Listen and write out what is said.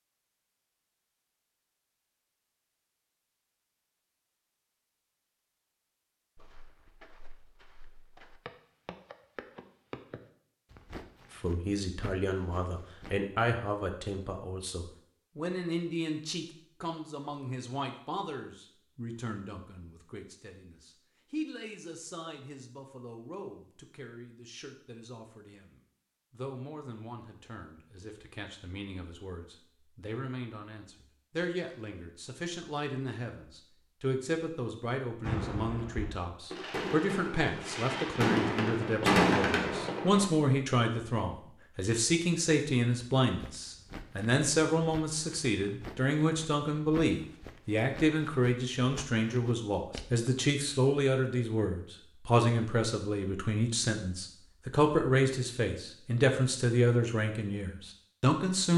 From his Italian mother, and I have a temper also. When an Indian chief comes among his white fathers, returned Duncan with great steadiness, he lays aside his buffalo robe to carry the shirt that is offered him. Though more than one had turned, as if to catch the meaning of his words, they remained unanswered. There yet lingered sufficient light in the heavens to exhibit those bright openings among the treetops, where different paths left the clearing into the depths of the wilderness. Once more he tried the throng, as if seeking safety in his blindness, and then several moments succeeded, during which Duncan believed the active and courageous young stranger was lost. As the chief slowly uttered these words, pausing impressively between each sentence, the culprit raised his face, in deference to the other's rank and years. Duncan soon